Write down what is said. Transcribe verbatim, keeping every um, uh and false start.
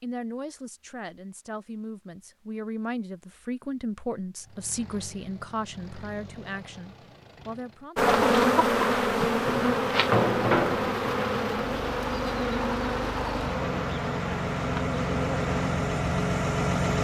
In their noiseless tread and stealthy movements, we are reminded of the frequent importance of secrecy and caution prior to action, while their prompt...